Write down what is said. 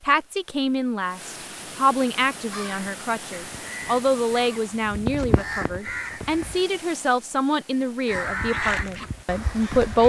Patsy came in last, hobbling actively on her crutches, although the leg was now nearly recovered, and seated herself somewhat in the rear of the apartment, and put both